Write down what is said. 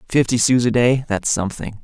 50 sous a day, that's something.